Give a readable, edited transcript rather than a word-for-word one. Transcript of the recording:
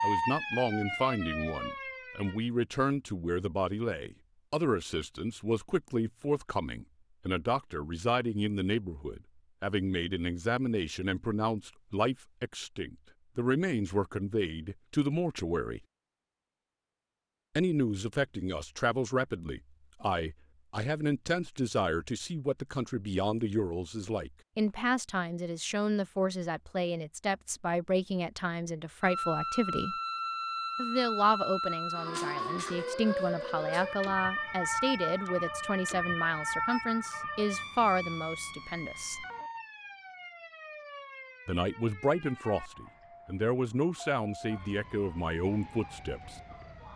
I was not long in finding one, and we returned to where the body lay. Other assistance was quickly forthcoming, and a doctor residing in the neighborhood, having made an examination and pronounced life extinct. The remains were conveyed to the mortuary. Any news affecting us travels rapidly. I have an intense desire to see what the country beyond the Urals is like. In past times, it has shown the forces at play in its depths by breaking at times into frightful activity. The lava openings on these islands, the extinct one of Haleakala, as stated, with its 27-mile circumference, is far the most stupendous. The night was bright and frosty, and there was no sound save the echo of my own footsteps.